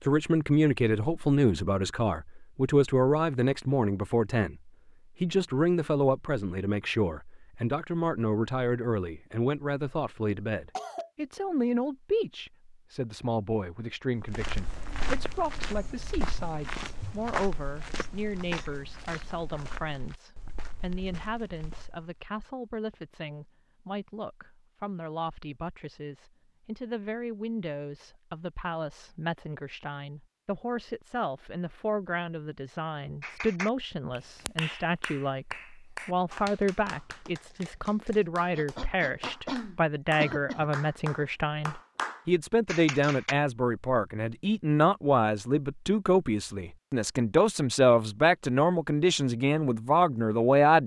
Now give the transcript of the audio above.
to Richmond communicated hopeful news about his car, which was to arrive the next morning before 10. He'd just ring the fellow up presently to make sure, and Dr. Martineau retired early and went rather thoughtfully to bed. "It's only an old beach," said the small boy with extreme conviction. "It's rough like the seaside." Moreover, near neighbors are seldom friends, and the inhabitants of the Castle Berlifitzing might look, from their lofty buttresses, into the very windows of the Palace Metzengerstein. The horse itself, in the foreground of the design, stood motionless and statue-like, while farther back its discomfited rider perished by the dagger of a Metzengerstein. He had spent the day down at Asbury Park and had eaten not wisely but too copiously. Can dose themselves back to normal conditions again with Wagner the way I